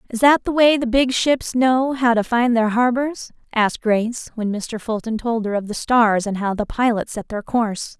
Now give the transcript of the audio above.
"Is that the way the big ships know how to find their harbors?" asked Grace when Mr. Fulton told her of the stars and how the pilots set their course.